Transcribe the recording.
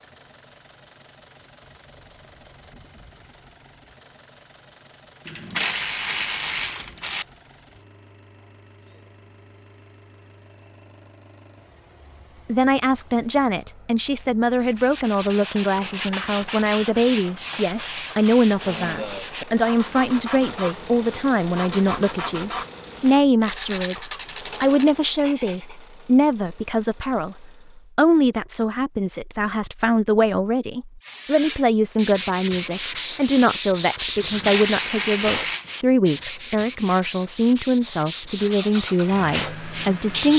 Then I asked Aunt Janet, and she said Mother had broken all the looking glasses in the house when I was a baby. Yes, I know enough of that, and I am frightened greatly all the time when I do not look at you. Nay, Master Ridd, I would never show thee, never because of peril. Only that so happens it thou hast found the way already. Let me play you some goodbye music, and do not feel vexed because I would not take your boat. 3 weeks, Eric Marshall seemed to himself to be living 2 lives, as distinct